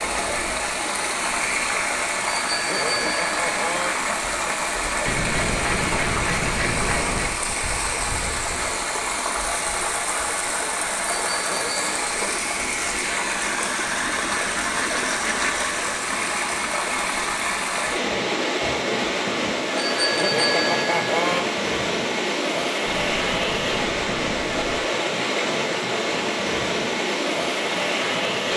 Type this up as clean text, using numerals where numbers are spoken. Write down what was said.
(no speech)